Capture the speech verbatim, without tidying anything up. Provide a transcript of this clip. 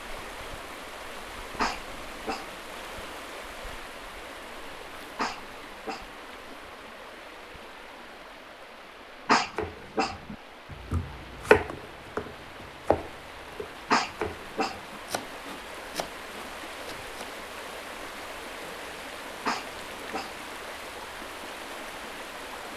(no speech)